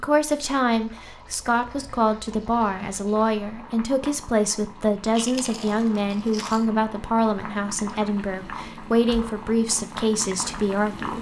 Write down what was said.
In the course of time, Scott was called to the bar as a lawyer and took his place with the dozens of young men who hung about the Parliament House in Edinburgh, waiting for briefs of cases to be argued.